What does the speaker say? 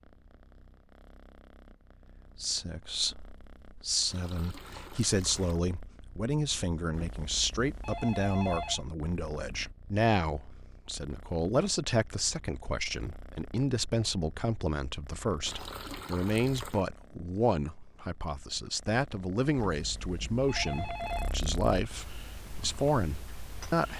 6, 7, he said slowly, wetting his finger and making straight up and down marks on the window ledge. Now, said Nicole, let us attack the second question, an indispensable complement of the first. There remains but one hypothesis, that of a living race to which motion, which is life, is foreign. Not